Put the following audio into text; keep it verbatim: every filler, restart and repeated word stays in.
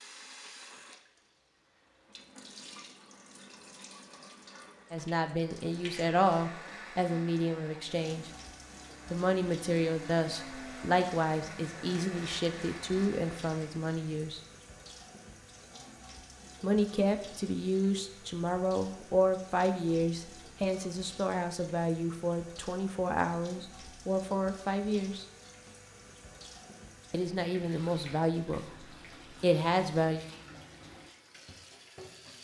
has not been in use at all as a medium of exchange. The money material thus, likewise, is easily shifted to and from its money use. Money kept to be used tomorrow or five years, hence is a storehouse of value for twenty-four hours or for five years. It is not even the most valuable. It has value.